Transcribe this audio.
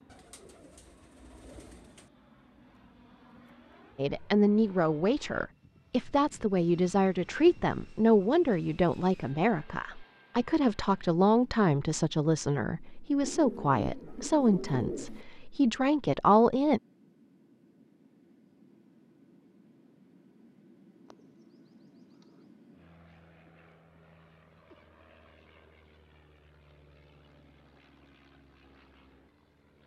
And the Negro waiter. If that's the way you desire to treat them, no wonder you don't like America. I could have talked a long time to such a listener. He was so quiet, so intense. He drank it all in.